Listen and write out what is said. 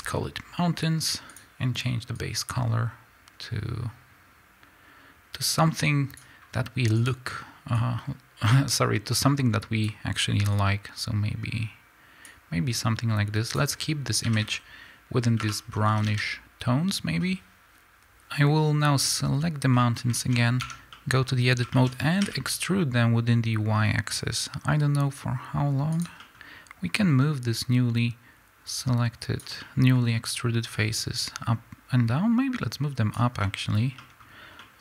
call it mountains, and change the base color to something that we look to something that we actually like. So maybe something like this. Let's keep this image within these brownish tones. Maybe I will now select the mountains again, go to the edit mode and extrude them within the y-axis. I don't know for how long. We can move this newly extruded faces up and down. Maybe let's move them up actually.